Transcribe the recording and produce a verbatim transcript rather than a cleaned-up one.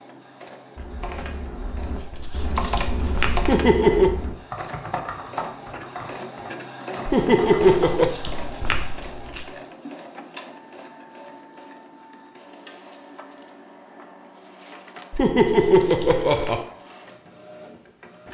Ha ha ha ha ha.